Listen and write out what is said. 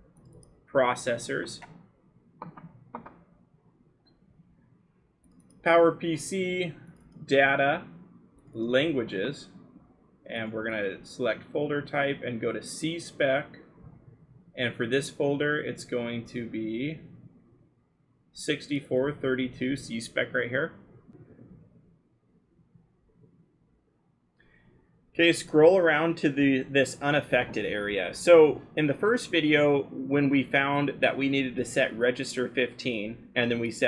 processors. PowerPC, data, languages, and we're going to select folder type and go to CSpec, and for this folder it's going to be 6432 CSpec right here. Okay, scroll around to this unaffected area. So in the first video, when we found that we needed to set register 15, and then we set